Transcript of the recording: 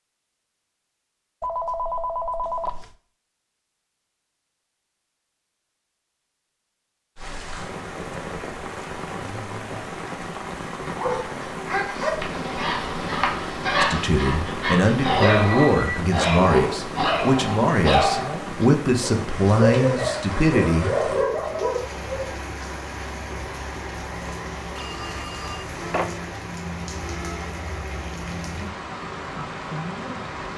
An undeclared war against Marius, which Marius, with the supplying stupidity,